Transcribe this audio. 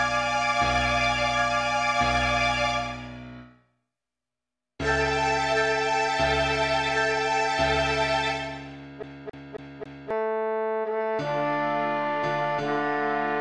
(no speech)